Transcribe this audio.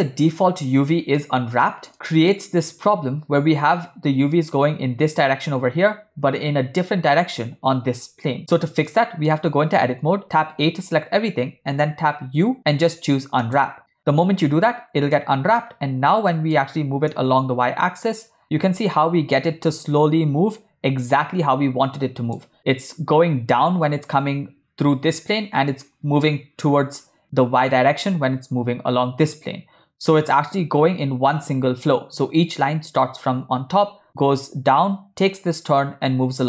the default UV is unwrapped, creates this problem where we have the UVs going in this direction over here, but in a different direction on this plane. So to fix that, we have to go into edit mode, tap A to select everything, and then tap U and just choose unwrap. The moment you do that, it'll get unwrapped. And now when we actually move it along the Y-axis, you can see how we get it to slowly move exactly how we wanted it to move. It's going down when it's coming through this plane, and it's moving towards the Y direction when it's moving along this plane. So it's actually going in one single flow. So each line starts from on top, goes down, takes this turn and moves along.